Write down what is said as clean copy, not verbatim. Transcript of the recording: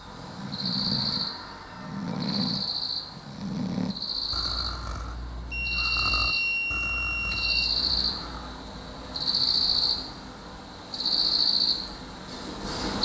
(no speech)